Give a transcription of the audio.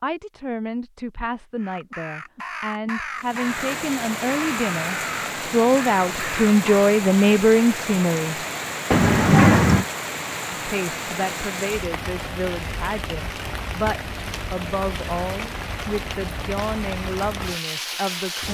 I determined to pass the night there, and, having taken an early dinner, strolled out to enjoy the neighboring scenery. Taste that pervaded this village pageant, but, above all, with the dawning loveliness of the